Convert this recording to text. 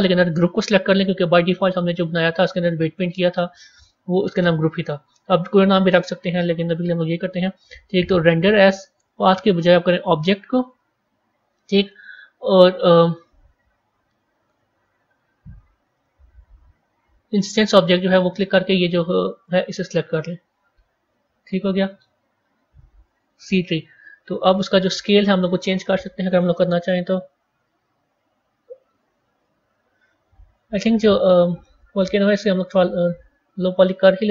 लेकिन अगर ग्रुप को सिलेक्ट कर लें क्योंकि बाय डिफॉल्ट हमने जो बनाया था उसके अंदर वेट पेंट किया था वो उसका नाम ग्रुप ही था। अब कोई नाम भी रख सकते हैं लेकिन अभी हम लोग ये करते हैं ठीक। तो रेंडर एज पाथ के बजाय आप करें ऑब्जेक्ट को ठीक, और इंस्टेंस ऑब्जेक्ट जो है वो क्लिक करके ये जो है इसे सिलेक्ट कर लें। ठीक हो गया सी ट्री। तो अब उसका जो स्केल है हम लोग को चेंज कर सकते हैं अगर हम लोग करना चाहें तो। आई थिंक जो वोल्केनो है इसे हम लोग थोड़ा लो पॉली कर ही